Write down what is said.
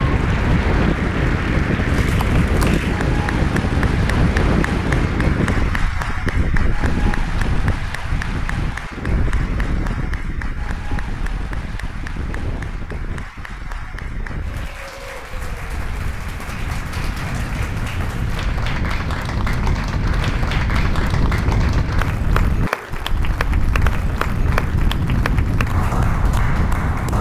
(no speech)